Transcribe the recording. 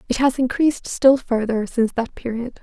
It has increased still further since that period.